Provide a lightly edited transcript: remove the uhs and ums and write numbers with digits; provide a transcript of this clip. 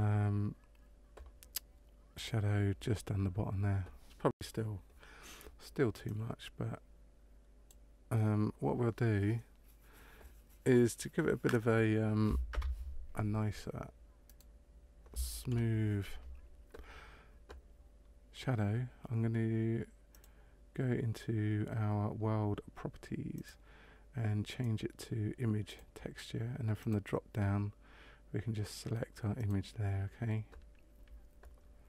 Shadow just down the bottom there. It's probably still too much, but what we'll do is to give it a bit of a nicer, smooth shadow. I'm going to go into our world properties and change it to image texture, and then from the drop down we can just select our image there. Okay,